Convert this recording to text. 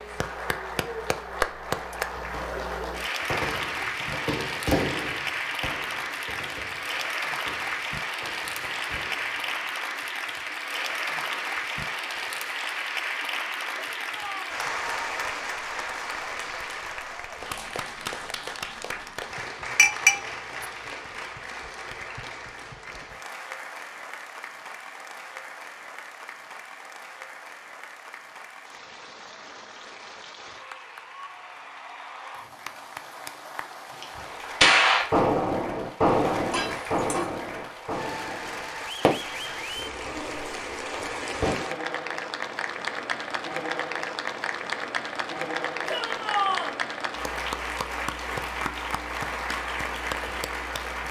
(no speech)